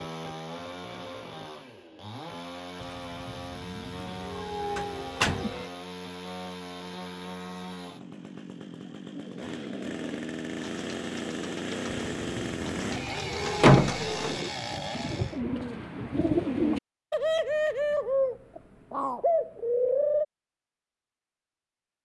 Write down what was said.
(no speech)